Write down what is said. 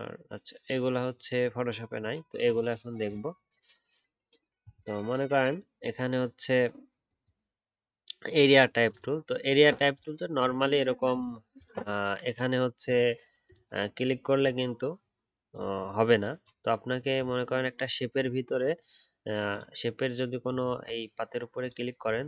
আর আচ্ছা এগুলা হচ্ছে ফটোশপে নাই, তো এগুলো এখন দেখব। তো মনে করেন এখানে হচ্ছে এরিয়া টাইপ টুল। তো এরিয়া টাইপ টুল তো নর্মালি এরকম এখানে হচ্ছে ক্লিক করলে কিন্তু হবে না। তো আপনাকে মনে করেন একটা শেপের ভিতরে শেপের যদি কোনো এই পাতের উপরে ক্লিক করেন